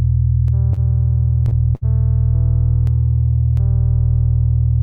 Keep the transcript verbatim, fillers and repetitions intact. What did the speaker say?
(no speech)